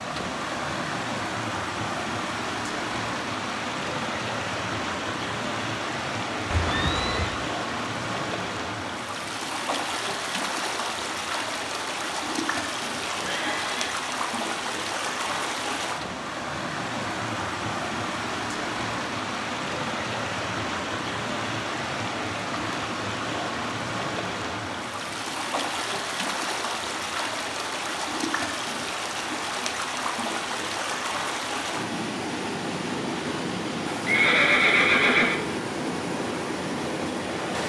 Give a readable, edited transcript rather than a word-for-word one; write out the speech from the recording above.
(no speech)